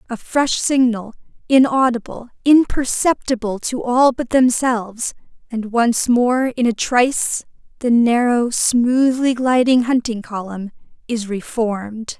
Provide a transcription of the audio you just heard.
a fresh signal, inaudible, imperceptible to all but themselves, and once more, in a trice, the narrow, smoothly gliding hunting column is reformed.